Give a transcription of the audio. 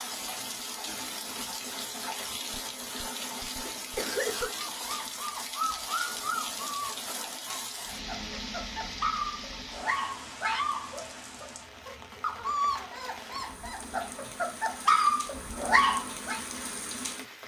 (no speech)